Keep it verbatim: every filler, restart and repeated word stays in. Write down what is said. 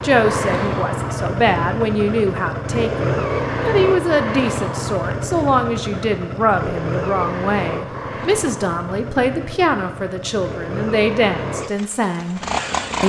Joe said he wasn't so bad when you knew how to take him, but he was a decent sort so long as you didn't rub him the wrong way. Missus Donnelly played the piano for the children, and they danced and sang.